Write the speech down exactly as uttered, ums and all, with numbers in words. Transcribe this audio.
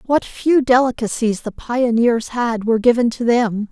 What few delicacies the pioneers had were given to them.